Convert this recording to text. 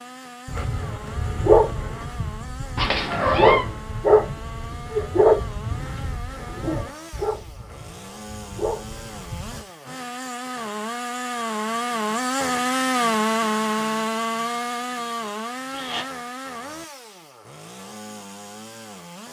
(no speech)